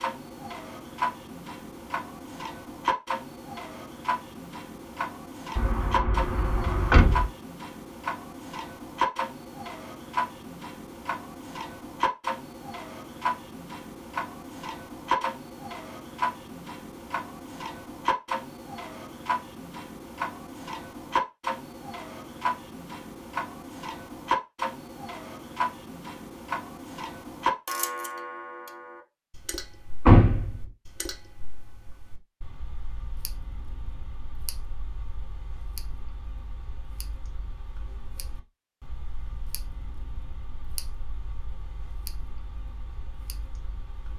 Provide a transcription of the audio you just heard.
(no speech)